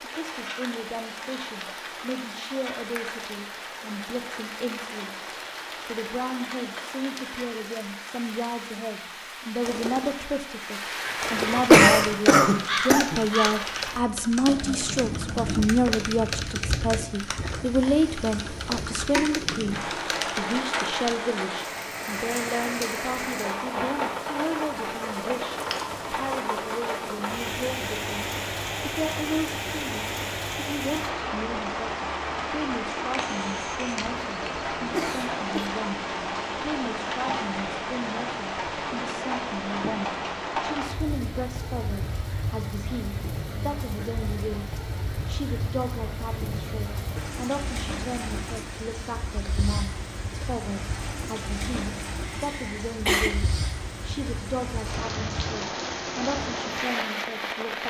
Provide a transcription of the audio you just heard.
This was in the demonstration, making sheer audacity and blitzing insolence. For the brown head soon appeared again, some yards ahead, and there was another twist of it, and another yard again. Yard by yard, Ab's mighty strokes brought him nearer the objective's pursuit. They were late when, after swimming the creek, they reached the Shell village, and there learned that the party that had gone all over the bush, carried it away to a new home with them. But there arose a feeling that he wanted to know him better. Jane was frightened and spring mountain, and the sun in his want. Jane was frightened and spring mountain, and the sun in her want. She was swimming breast forward, as was he. That was his only way. She was dog-like paddling straight, and often she turned her head to look backward at the man, forward, as was he. That was his only way. She was dog-like paddling straight, and often she turned her head to look backward.